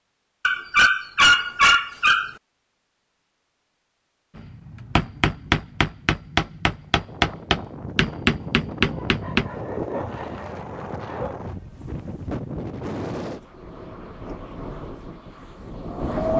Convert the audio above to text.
(no speech)